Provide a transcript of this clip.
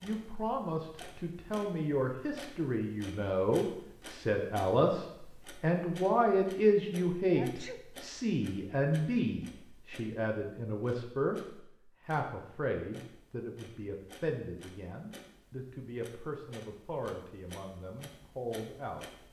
"You promised to tell me your history, you know," said Alice, "and why it is you hate C and D," she added in a whisper, half afraid that it would be offended again to be a person of authority among them called out.